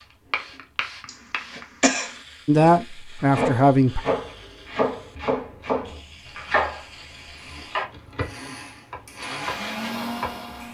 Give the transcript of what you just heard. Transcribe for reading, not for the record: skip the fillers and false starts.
That, after having